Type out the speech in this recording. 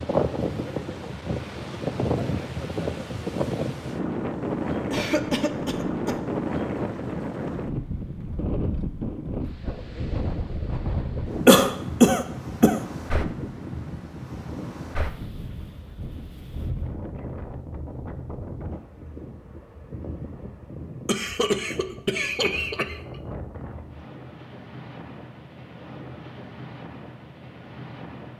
(no speech)